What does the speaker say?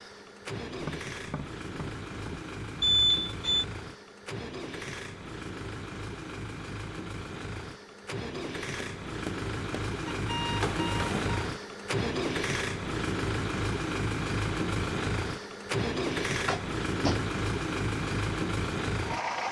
(no speech)